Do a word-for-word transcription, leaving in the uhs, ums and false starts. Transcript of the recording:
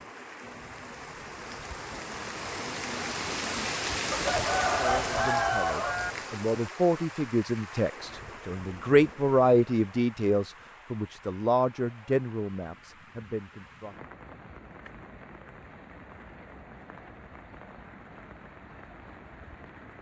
In color, and more than forty figures in text, showing the great variety of details from which the larger general maps have been constructed.